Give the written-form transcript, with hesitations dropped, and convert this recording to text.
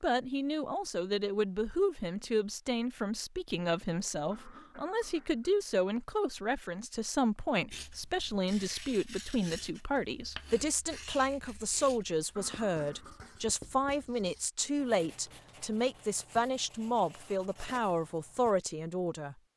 but he knew also that it would behoove him to abstain from speaking of himself, unless he could do so in close reference to some point, especially in dispute between the two parties. The distant clank of the soldiers was heard, just 5 minutes too late to make this vanished mob feel the power of authority and order.